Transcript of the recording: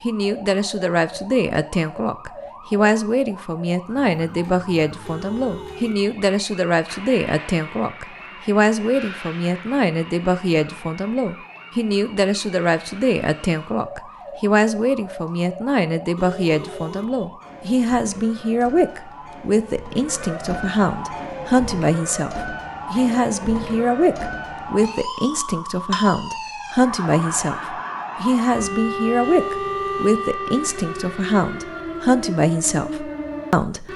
He knew that I should arrive today at 10 o'clock. He was waiting for me at 9 at the Barrière de Fontainebleau. He knew that I should arrive today at 10 o'clock. He was waiting for me at 9 at the Barrière de Fontainebleau. He knew that I should arrive today at 10 o'clock. He was waiting for me at 9 at the Barrière de Fontainebleau. He has been here a week, with the instinct of a hound, hunting by himself. He has been here a week, with the instinct of a hound, hunting by himself. He has been here a week, with the instinct of a hound, hunting by himself. Hound.